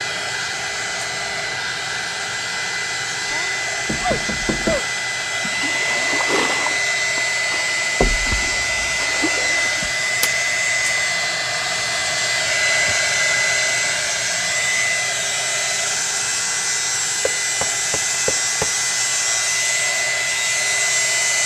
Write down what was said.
(no speech)